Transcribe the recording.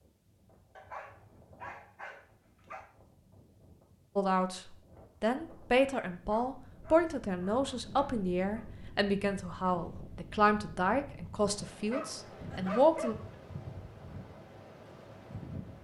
Hold out. Then Peter and Paul pointed their noses up in the air and began to howl. They climbed the dike and crossed the fields and walked